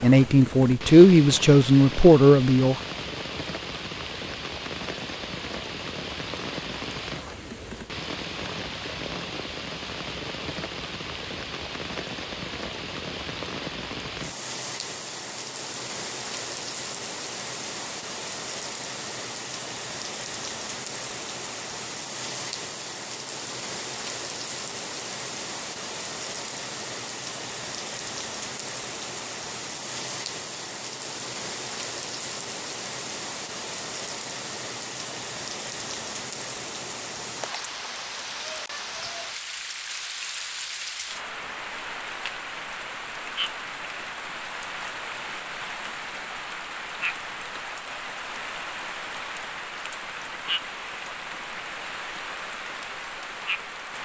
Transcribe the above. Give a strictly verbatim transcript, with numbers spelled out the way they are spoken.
In eighteen forty-two, he was chosen reporter of the York